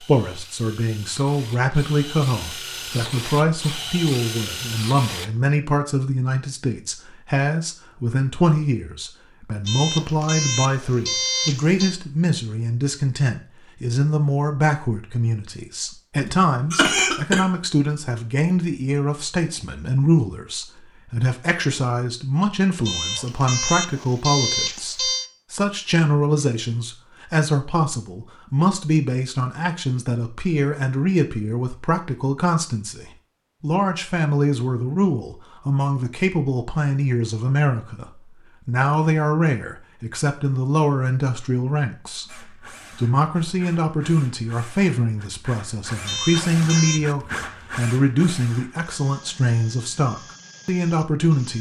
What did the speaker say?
Forests are being so rapidly cut off that the price of fuel wood and lumber in many parts of the United States has, within 20 years, been multiplied by 3. The greatest misery and discontent is in the more backward communities. At times, economic students have gained the ear of statesmen and rulers, and have exercised much influence upon practical politics. Such generalizations as are possible must be based on actions that appear and reappear with practical constancy. Large families were the rule among the capable pioneers of America. Now they are rare, except in the lower industrial ranks. Democracy and opportunity are favoring this process of increasing the mediocre and reducing the excellent strains of stock. And opportunity